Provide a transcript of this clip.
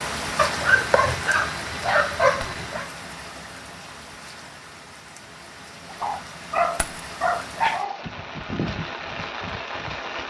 (no speech)